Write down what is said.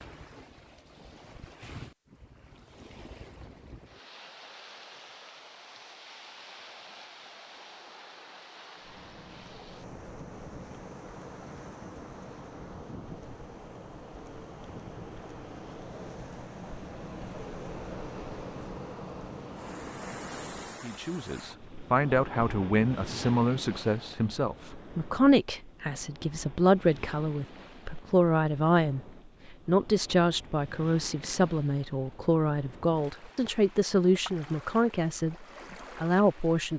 He chooses. Find out how to win a similar success himself. Meconic acid gives a blood-red colour with perchloride of iron, not discharged by corrosive sublimate or chloride of gold. Concentrate the solution of meconic acid, allow a portion